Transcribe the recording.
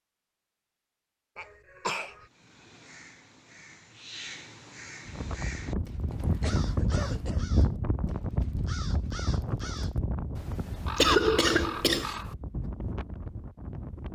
(no speech)